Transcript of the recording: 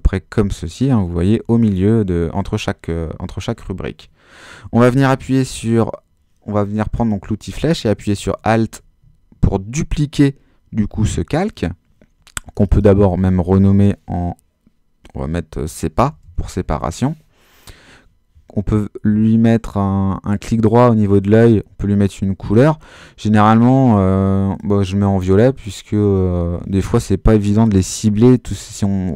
près comme ceci, hein, vous voyez, au milieu, entre chaque rubrique. On va venir prendre donc l'outil flèche et appuyer sur Alt pour dupliquer du coup ce calque, qu'on peut d'abord même renommer on va mettre sépa pour séparation. On peut lui mettre un clic droit au niveau de l'œil, on peut lui mettre une couleur. Généralement, je mets en violet puisque des fois c'est pas évident de les cibler si on